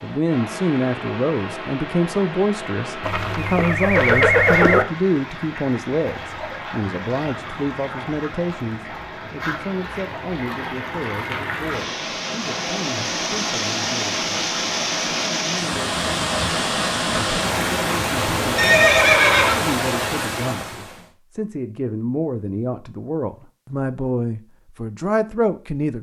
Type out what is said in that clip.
The wind soon after rose and became so boisterous that Gonzales had enough to do to keep on his legs, and was obliged to leave off his meditations and concern himself only with the affairs of his boy. He was only simple in his meditations. Since he had given more than he ought to the world. My boy, for a dry throat can neither